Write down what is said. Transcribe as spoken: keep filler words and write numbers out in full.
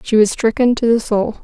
She was stricken to the soul.